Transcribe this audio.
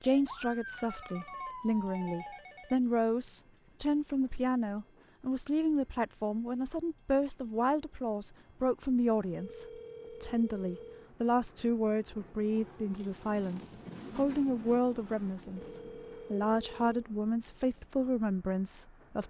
Jane struck it softly, lingeringly, then rose, turned from the piano, and was leaving the platform when a sudden burst of wild applause broke from the audience. Tenderly, the last 2 words were breathed into the silence, holding a world of reminiscence, a large-hearted woman's faithful remembrance of